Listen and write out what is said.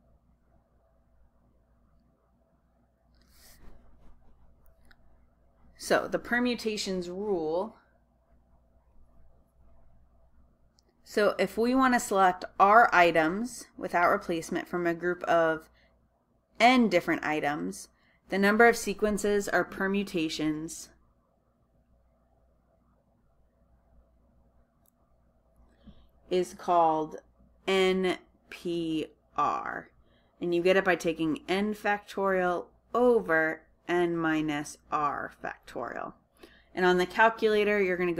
So the permutations rule. So if we want to select R items without replacement from a group of n different items, the number of sequences or permutations is called NPR. And you get it by taking n factorial over n minus r factorial. And on the calculator, you're going to go